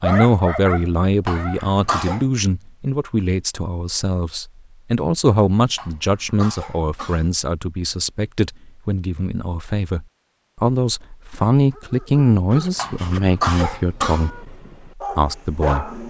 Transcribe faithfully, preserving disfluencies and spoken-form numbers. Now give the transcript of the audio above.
I know how very liable we are to delusion in what relates to ourselves, and also how much the judgments of our friends are to be suspected when given in our favor. All those funny clicking noises you are making with your tongue?" asked the boy.